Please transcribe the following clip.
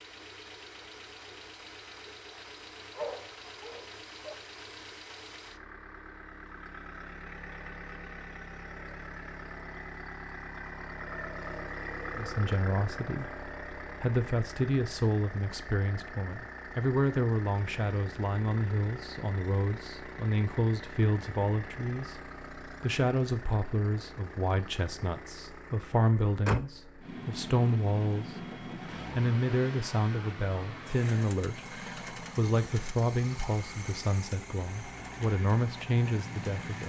And generosity had the fastidious soul of an experienced woman. Everywhere there were long shadows lying on the hills, on the roads, on the enclosed fields of olive trees, the shadows of poplars, of wide chestnuts, of farm buildings, of stone walls, and in midair the sound of a bell, thin and alert, was like the throbbing pulse of the sunset glow. What enormous changes the death of